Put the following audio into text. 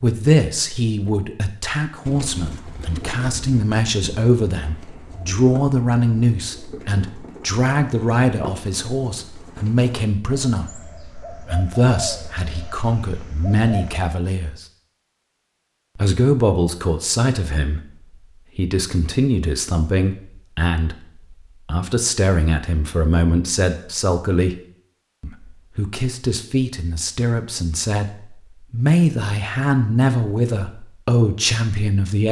With this, he would attack horsemen and, casting the meshes over them, draw the running noose and drag the rider off his horse and make him prisoner. And thus had he conquered many cavaliers. As Gobobbles caught sight of him, he discontinued his thumping and, after staring at him for a moment, said sulkily, who kissed his feet in the stirrups and said, "May thy hand never wither, O champion of the